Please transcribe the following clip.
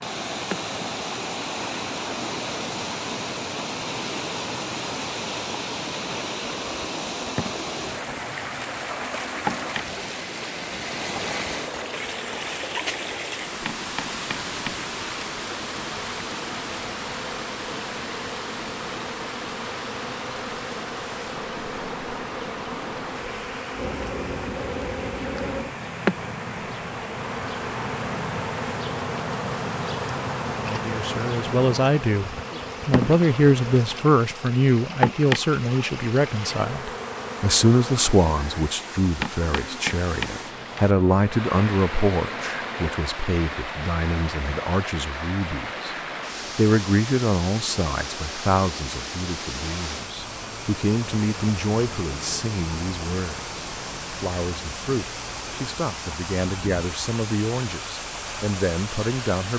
Sir, as well as I do. My brother hears of this first from you. I feel certain we shall be reconciled. As soon as the swans which drew the fairy's chariot had alighted under a porch, which was paved with diamonds and had arches of rubies, they were greeted on all sides by thousands of beautiful beings, who came to meet them joyfully, singing these words: "Flowers and fruit." She stopped and began to gather some of the oranges, and then, putting down her